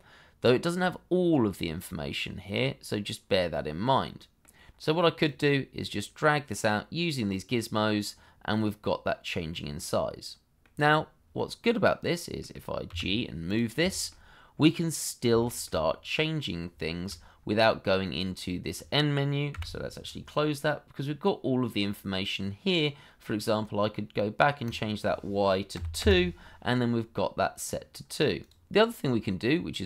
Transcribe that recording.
though it doesn't have all of the information here, so just bear that in mind. So what I could do is just drag this out using these gizmos, and we've got that changing in size. Now, what's good about this is if I G and move this, we can still start changing things without going into this end menu. So let's actually close that because we've got all of the information here. For example, I could go back and change that Y to 2, and then we've got that set to 2. The other thing we can do, which is